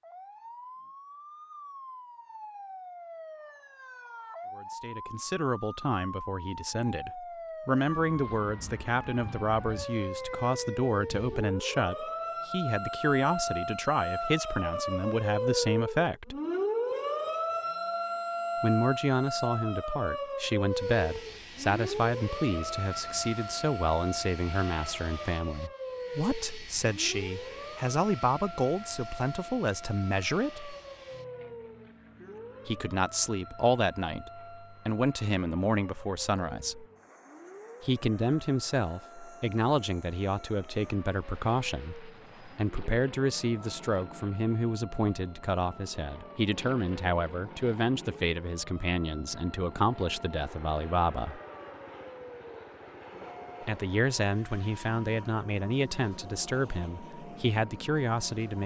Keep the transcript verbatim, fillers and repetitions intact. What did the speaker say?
Edward stayed a considerable time before he descended. Remembering the words the captain of the robbers used to cause the door to open and shut, he had the curiosity to try if his pronouncing them would have the same effect. When Morgiana saw him depart, she went to bed, satisfied and pleased to have succeeded so well in saving her master and family. "What," said she, "has Ali Baba gold so plentiful as to measure it?" He could not sleep all that night, and went to him in the morning before sunrise. He condemned himself, acknowledging that he ought to have taken better precaution, and prepared to receive the stroke from him who was appointed to cut off his head. He determined, however, to avenge the fate of his companions and to accomplish the death of Ali Baba. At the year's end, when he found they had not made any attempt to disturb him, he had the curiosity to make